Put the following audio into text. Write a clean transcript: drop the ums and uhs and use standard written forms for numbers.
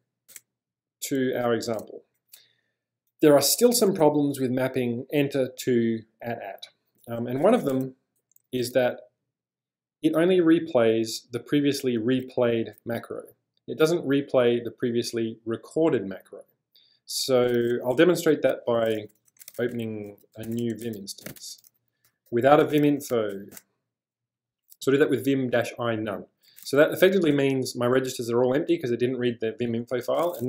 to our example. There are still some problems with mapping enter to @. And one of them is that it only replays the previously replayed macro. It doesn't replay the previously recorded macro. So I'll demonstrate that by opening a new Vim instance. Without a Vim info. So I'll do that with vim-i none. So that effectively means my registers are all empty because it didn't read the Vim info file. And